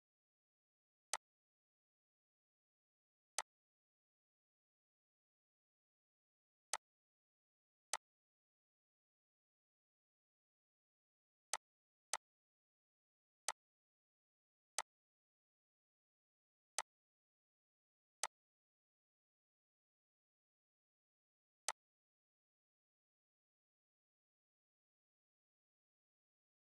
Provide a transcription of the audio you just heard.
(no speech)